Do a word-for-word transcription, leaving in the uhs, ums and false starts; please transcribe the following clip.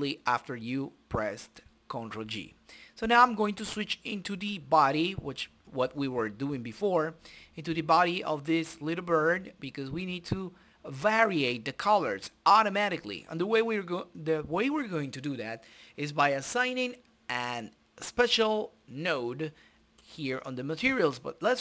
after you pressed Control G. So now I'm going to switch into the body, which what we were doing before, into the body of this little bird, because we need to variate the colors automatically. And the way we're go the way we're going to do that is by assigning an special node here on the materials. But let's